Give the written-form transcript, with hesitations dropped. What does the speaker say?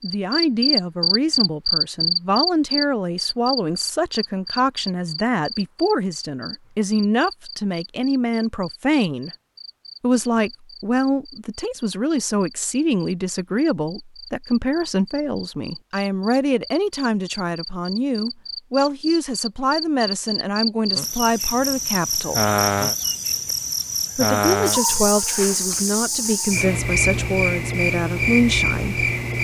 The idea of a reasonable person voluntarily swallowing such a concoction as that before his dinner is enough to make any man profane. It was like, well, the taste was really so exceedingly disagreeable that comparison fails me. I am ready at any time to try it upon you. Well, Hughes has supplied the medicine, and I'm going to supply part of the capital. But the village of 12 Trees was not to be convinced by such horrors made out of moonshine.